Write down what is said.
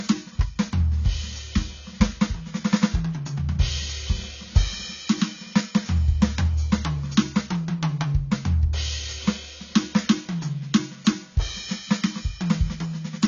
(no speech)